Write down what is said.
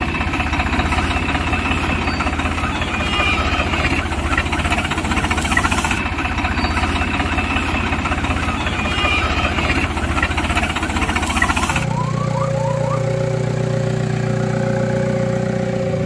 (no speech)